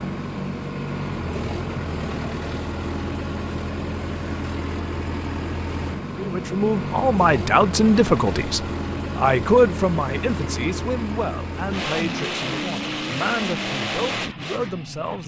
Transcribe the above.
Which removed all my doubts and difficulties. I could, from my infancy, swim well and play tricks in the water. Command a few boats rowed themselves